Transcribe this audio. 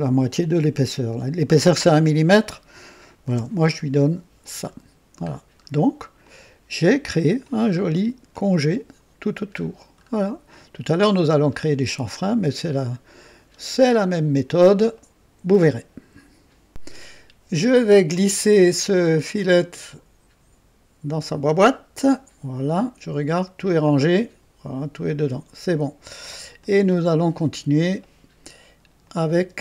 la moitié de l'épaisseur. L'épaisseur c'est 1 mm. Voilà, moi je lui donne ça. Voilà. Donc, j'ai créé un joli congé tout autour. Voilà. Tout à l'heure, nous allons créer des chanfreins, mais c'est la même méthode, vous verrez. Je vais glisser ce filet dans sa boîte. Voilà, je regarde, tout est rangé. Voilà, tout est dedans, c'est bon. Et nous allons continuer avec